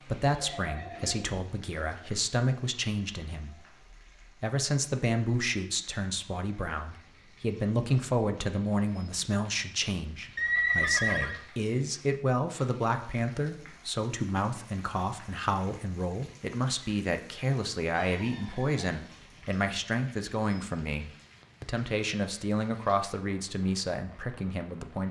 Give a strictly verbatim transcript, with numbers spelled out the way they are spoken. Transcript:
But that spring, as he told Bagheera, his stomach was changed in him. Ever since the bamboo shoots turned spotty brown, he had been looking forward to the morning when the smell should change. I say, is it well for the Black Panther so to mouth and cough and howl and roll? It must be that carelessly I have eaten poison, and my strength is going from me. The temptation of stealing across the reeds to Misa and pricking him with the point